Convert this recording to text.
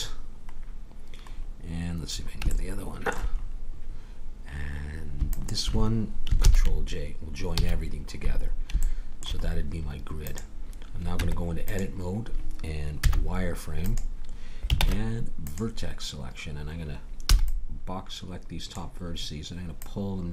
And let's see if I can get the other one. And this one, Control J, will join everything together. So that'd be my grid. I'm now going to go into edit mode and wireframe and vertex selection, and I'm going to box select these top vertices, and I'm going to pull them